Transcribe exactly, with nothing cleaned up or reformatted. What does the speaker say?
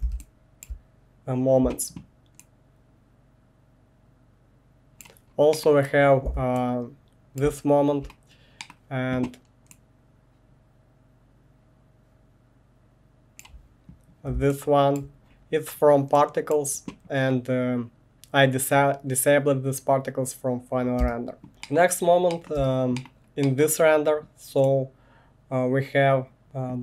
uh, moments. Also we have uh, this moment, and this one is from particles, and um, I disa disabled these particles from final render. Next moment um, in this render, so uh, we have um,